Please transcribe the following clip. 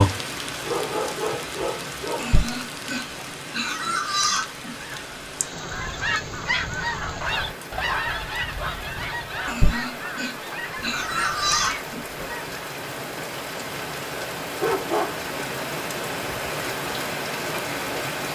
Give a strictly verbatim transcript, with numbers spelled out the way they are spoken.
(no speech)